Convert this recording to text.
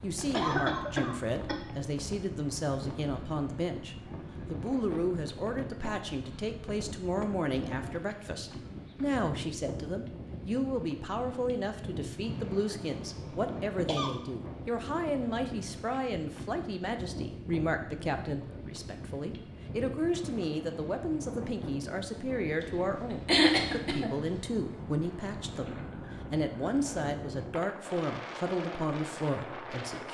You see, remarked Jimfred, as they seated themselves again upon the bench, the Boolooroo has ordered the patching to take place tomorrow morning after breakfast. Now, she said to them, you will be powerful enough to defeat the Blueskins, whatever they may do. Your high and mighty, spry and flighty majesty, remarked the captain respectfully, it occurs to me that the weapons of the Pinkies are superior to our own. Put people in two when he patched them, and at one side was a dark form huddled upon the floor, as if